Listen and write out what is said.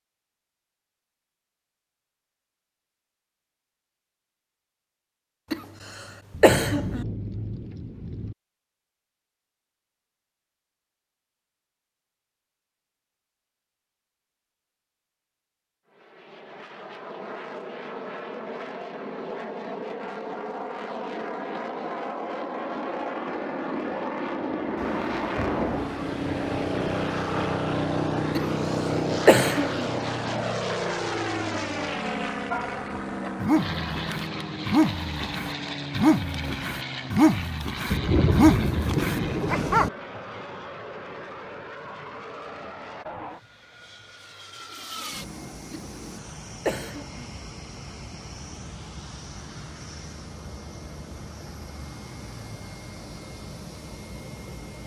(no speech)